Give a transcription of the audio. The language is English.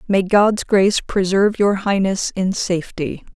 May God's grace preserve your Highness in safety.